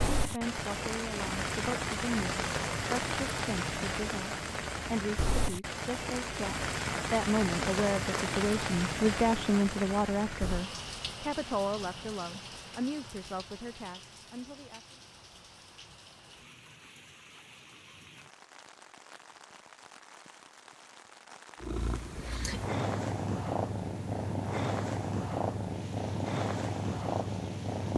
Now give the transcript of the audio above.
Friends walking along without even moving, trust his strength to dissolve, and reach the beach just as Jack, that moment aware of the situation, was dashing into the water after her. Capitola, left alone, amused herself with her task until the afternoon.